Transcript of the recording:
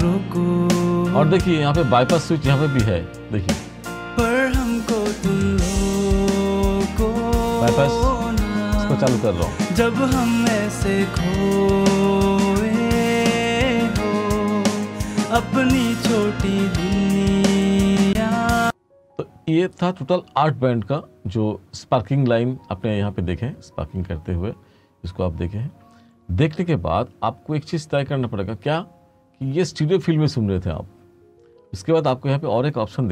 और देखिए यहाँ पे बाईपास स्विच यहाँ पे भी है, देखिए पर हमको तुम लोगों बाईपास इसको चालू कर रहा हूँ। जब हम ऐसे खोए हो अपनी छोटी दुनिया। तो ये था टोटल 8 बैंड का जो स्पार्किंग लाइन आपने यहाँ पे देखे, स्पार्किंग करते हुए इसको आप देखें। देखने के बाद आपको एक चीज़ तय करना पड़ेगा, क्या कि ये स्टीरियो फील्ड में सुन रहे थे आप। इसके बाद आपको यहाँ पे और एक ऑप्शन